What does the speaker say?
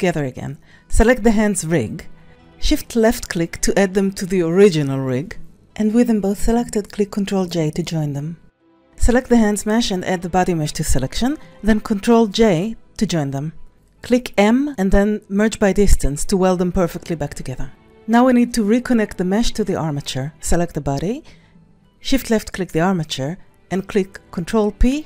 together again. Select the hand's rig, shift left click to add them to the original rig, and with them both selected, click Ctrl J to join them. Select the hands mesh and add the body mesh to selection, then Ctrl J to join them. Click M and then merge by distance to weld them perfectly back together. Now we need to reconnect the mesh to the armature. Select the body, shift left click the armature, and click Ctrl P